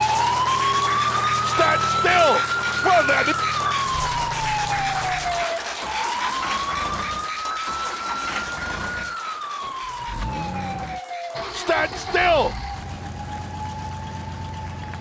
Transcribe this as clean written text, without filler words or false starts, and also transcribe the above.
Stand still. Well, now this. Stand still.